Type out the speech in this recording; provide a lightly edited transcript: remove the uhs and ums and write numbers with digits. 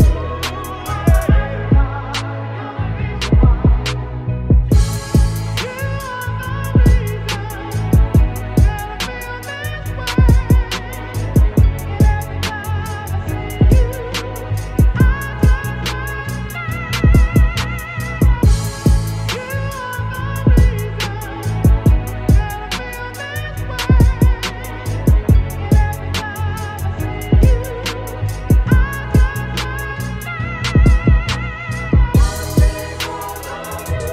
(no speech)